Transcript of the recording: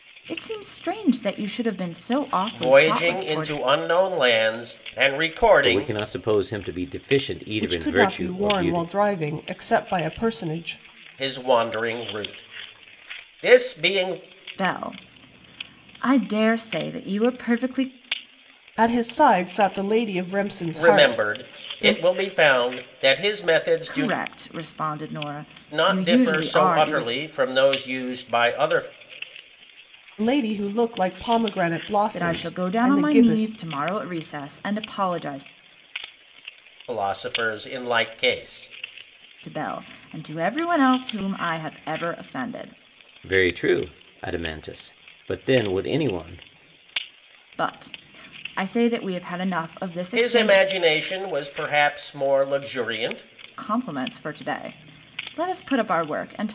It seems strange that you should have been so awfully voyaging into unknown lands and recording. But we cannot suppose him to be deficient either in virtue or beauty. Which could not be worn while driving, except by a personage. His wandering route. This being... Belle, I dare say that you were perfectly... At his side sat the lady of Remsen's heart. Remembered, it will be found that his methods do... Correct, responded Nora. Not differ so utterly from those used by other... A lady who looked like pomegranate blossoms. That I shall go down on my knees tomorrow at recess and apologize. Philosophers in like case. To Belle, and to everyone else whom I have ever offended. Very true, Adeimantus. But then would anyone... But... I say that we have had enough of this exchange. His imagination was perhaps more luxuriant. Compliments for today. Let us put up our work and